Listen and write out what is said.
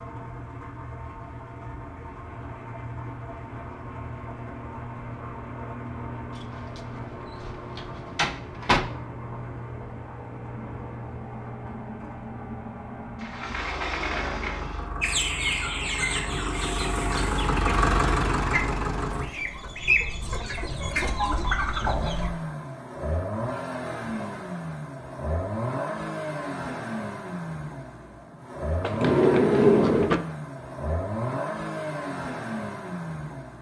(no speech)